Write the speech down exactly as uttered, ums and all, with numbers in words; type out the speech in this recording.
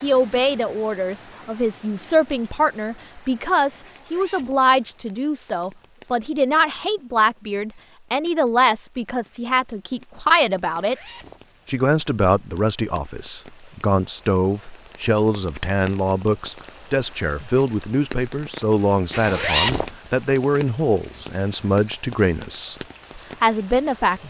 He obeyed the orders of his usurping partner because he was obliged to do so, but he did not hate Blackbeard any the less because he had to keep quiet about it. She glanced about the rusty office. Gaunt stove, shelves of tan law books, desk chair filled with newspapers so long sat upon that they were in holes and smudged to grayness. As a benefactor